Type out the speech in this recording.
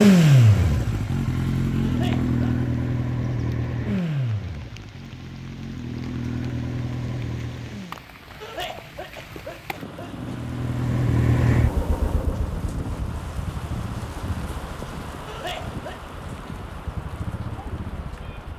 (no speech)